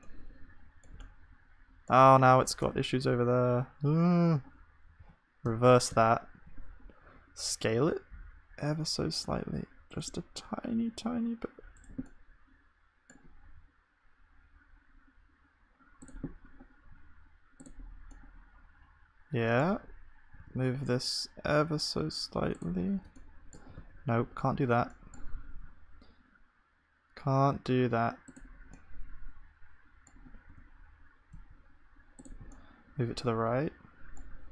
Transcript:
Oh, now it's got issues over there. Reverse that. Scale it ever so slightly. Just a tiny, tiny bit. Yeah. Move this ever so slightly. Nope, can't do that. Can't do that. Move it to the right.